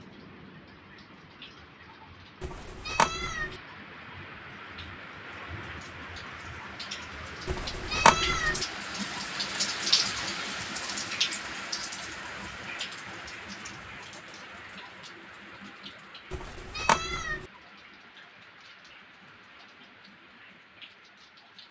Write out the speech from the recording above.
(no speech)